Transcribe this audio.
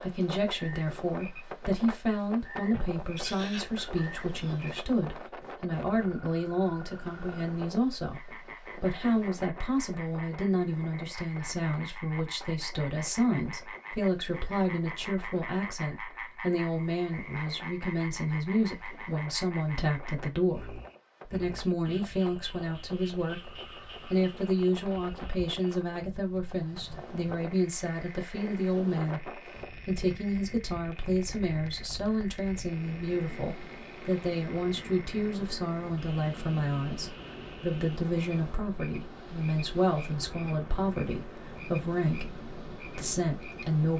I conjectured, therefore, that he found on the paper signs for speech which he understood, and I ardently longed to comprehend these also. But how was that possible when I did not even understand the sounds for which they stood as signs? Felix replied in a cheerful accent, and the old man was recommencing his music, when someone tapped at the door. The next morning Felix went out to his work, and after the usual occupations of Agatha were finished, the Arabian sat at the feet of the old man, and taking his guitar played some airs so entrancingly beautiful that they at once drew tears of sorrow and delight from my eyes. Of the division of property, of immense wealth and squalid poverty, of rank, descent, and noble